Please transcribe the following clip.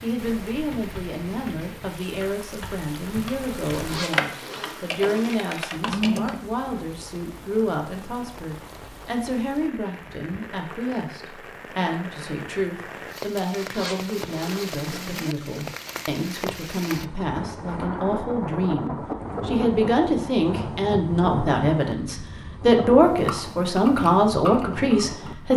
He had been vehemently enamored of the heiress of Brandon a year ago and more, but during an absence, Mark Wilder's suit grew up and prospered, and Sir Harry Bracton acquiesced, and, to say truth, the matter troubled his manly breast but little. Things which were coming to pass like an awful dream. She had begun to think, and not without evidence, that Dorcas, for some cause or caprice,